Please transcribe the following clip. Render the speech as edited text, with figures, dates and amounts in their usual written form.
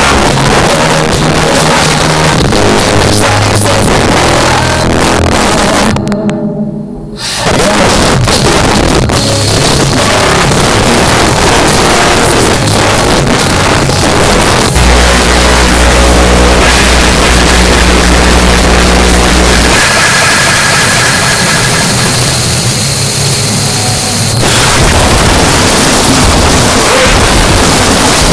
(no speech)